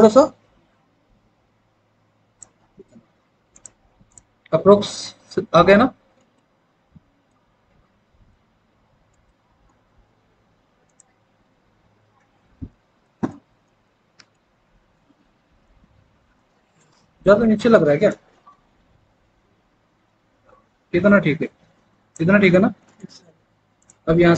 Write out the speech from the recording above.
1800 approx आ गया ना। ज्यादा नीचे लग रहा है क्या? इतना ठीक है, इतना ठीक है ना। अब यहाँ